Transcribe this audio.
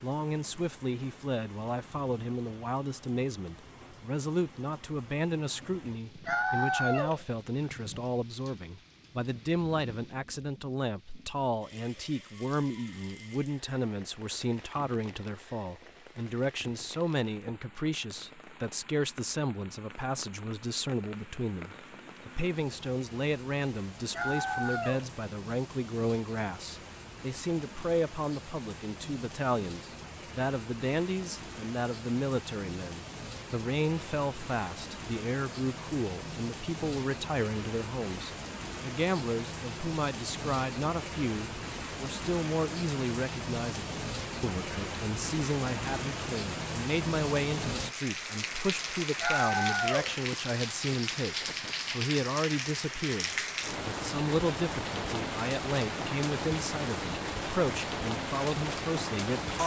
Long and swiftly he fled, while I followed him in the wildest amazement, resolute not to abandon a scrutiny in which I now felt an interest all-absorbing. By the dim light of an accidental lamp, tall, antique, worm-eaten, wooden tenements were seen tottering to their fall, in directions so many and capricious that scarce the semblance of a passage was discernible between them. The paving stones lay at random, displaced from their beds by the rankly growing grass. They seemed to prey upon the public in two battalions, that of the dandies and that of the military men. The rain fell fast, the air grew cool, and the people were retiring to their homes. The gamblers, of whom I descried not a few, were still more easily recognizable. Overcoat, and seizing my hat and cane, I made my way into the street and pushed through the crowd in the direction which I had seen him take, for he had already disappeared. With some little difficulty I at length came within sight of him, approached and followed him closely, yet